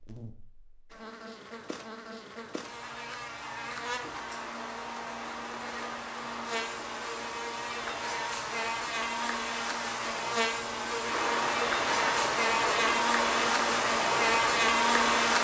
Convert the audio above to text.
(no speech)